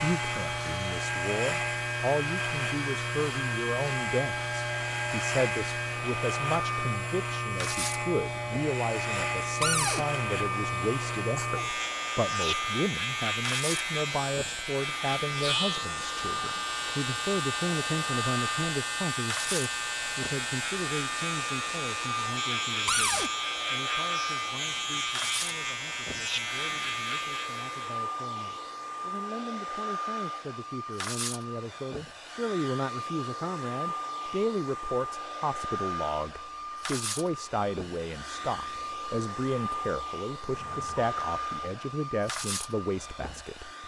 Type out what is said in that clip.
You can't win this war. All you can do is further your own gains. He said this with as much conviction as he could, realizing at the same time that it was wasted effort. But most women have an emotional bias toward having their husbands' children. He bestowed the same attention upon the canvas front of his fist, which had considerably changed in color since his entrance into the prison. And he polished his varnish boots with the corner of a handkerchief embroidered with initials surmounted by a coronet. "Well, then lend him the 20 francs," said the keeper, leaning on the other shoulder. "Surely you will not refuse a comrade." Daily reports hospital log. His voice died away and stopped, as Brian carefully pushed the stack off the edge of the desk into the wastebasket.